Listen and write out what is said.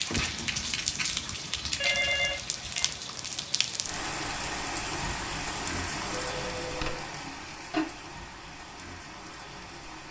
(no speech)